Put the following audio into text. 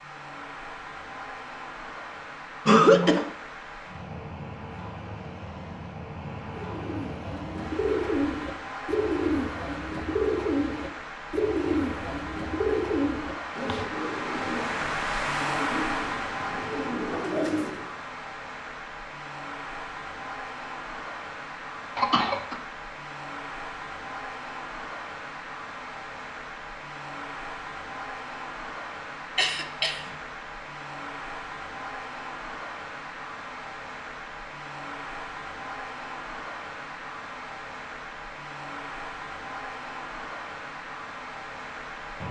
(no speech)